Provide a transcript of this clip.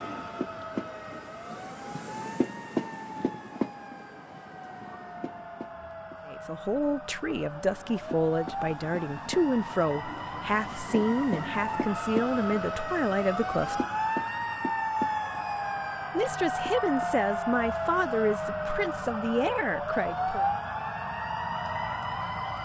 It's a whole tree of dusky foliage by darting to and fro, half seen and half concealed amid the twilight of the cleft. "Mistress Hibbins says my father is the Prince of the Air," cried Pearl.